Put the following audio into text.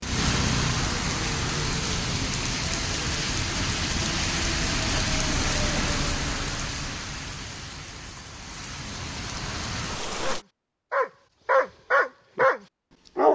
(no speech)